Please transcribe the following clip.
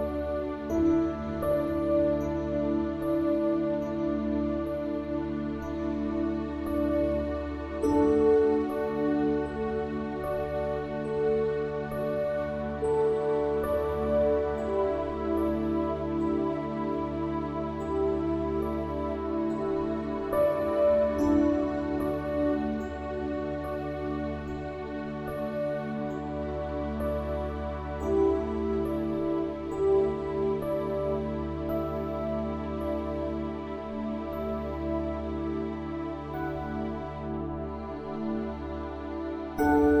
you.